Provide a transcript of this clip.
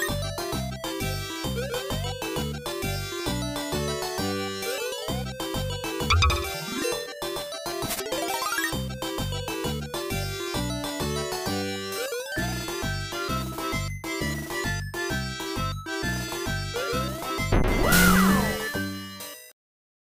(no speech)